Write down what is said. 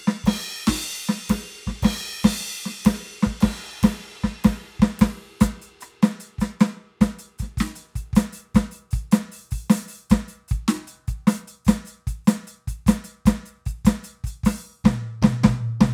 (no speech)